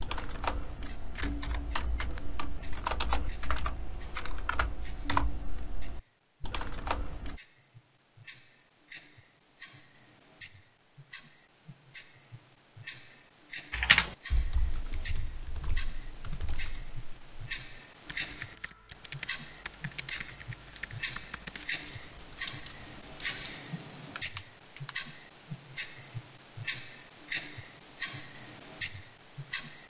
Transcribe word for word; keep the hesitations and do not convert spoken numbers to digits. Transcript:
(no speech)